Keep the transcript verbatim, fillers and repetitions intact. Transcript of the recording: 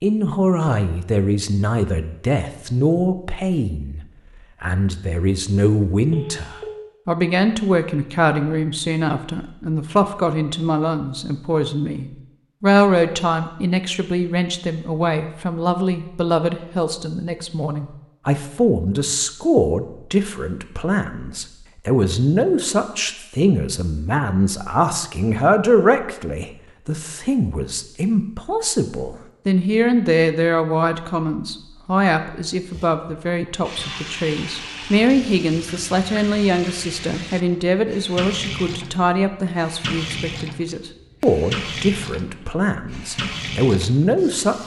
In Horai there is neither death nor pain, and there is no winter. I began to work in a carding room soon after, and the fluff got into my lungs and poisoned me. Railroad time inexorably wrenched them away from lovely, beloved Helston the next morning. I formed a score different plans. There was no such thing as a man's asking her directly. The thing was impossible. Then here and there there are wide commons, high up as if above the very tops of the trees. Mary Higgins, the slatternly younger sister, had endeavoured as well as she could to tidy up the house for the expected visit. Four different plans. There was no such